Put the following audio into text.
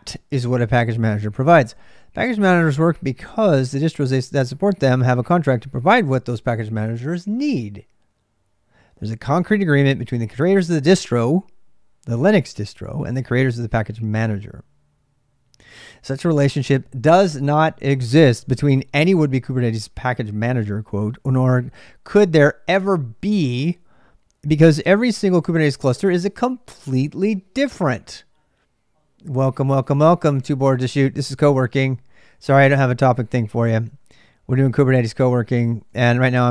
is what a package manager provides. Package managers work because the distros that support them have a contract to provide what those package managers need. There's a concrete agreement between the creators of the distro, the Linux distro, and the creators of the package manager. Such a relationship does not exist between any would-be Kubernetes package manager, quote, nor could there ever be, because every single Kubernetes cluster is a completely different. Welcome, welcome, welcome to Board to Shoot. This is co-working. Sorry, I don't have a topic thing for you. We're doing Kubernetes co-working, and right now